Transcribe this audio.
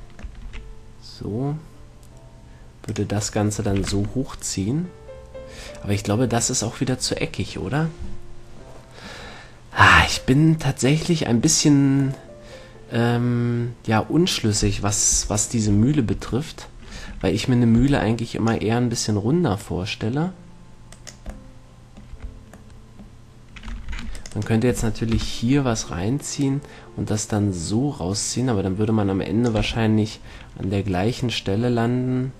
So. Würde das Ganze dann so hochziehen. Aber ich glaube, das ist auch wieder zu eckig, oder? Ich bin tatsächlich ein bisschen ja, unschlüssig, was diese Mühle betrifft. Weil ich mir eine Mühle eigentlich immer eher ein bisschen runder vorstelle. Man könnte jetzt natürlich hier was reinziehen und das dann so rausziehen, aber dann würde man am Ende wahrscheinlich an der gleichen Stelle landen